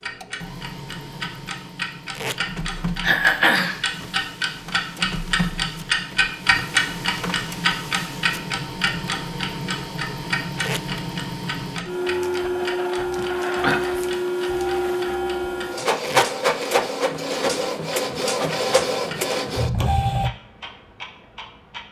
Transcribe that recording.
(no speech)